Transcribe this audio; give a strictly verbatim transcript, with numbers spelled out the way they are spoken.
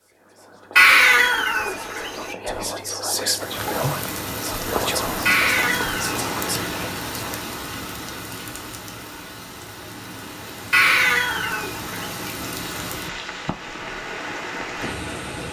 (no speech)